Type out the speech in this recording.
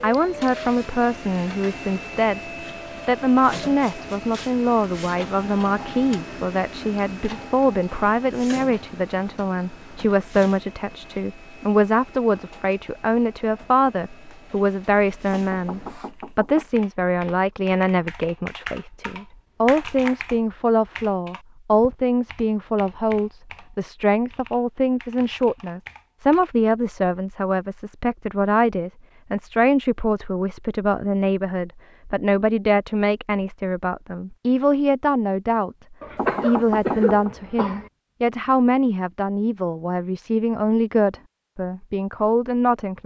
I once heard from a person who is since dead that the Marchioness was not in law the wife of the Marquis, for that she had before been privately married to the gentleman she was so much attached to, and was afterwards afraid to own it to her father, who was a very stern man. But this seems very unlikely, and I never gave much faith to it. All things being full of flaw, all things being full of holes, the strength of all things is in shortness. Some of the other servants, however, suspected what I did, and strange reports were whispered about the neighbourhood, but nobody dared to make any stir about them. Evil he had done, no doubt. Evil had been done to him. Yet how many have done evil while receiving only good, being cold and not inclined